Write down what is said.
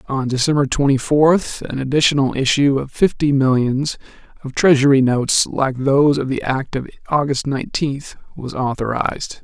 On December 24th, an additional issue of $50 million of Treasury notes like those of the Act of August 19th was authorized.